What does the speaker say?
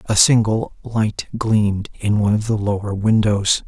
A single light gleamed in one of the lower windows.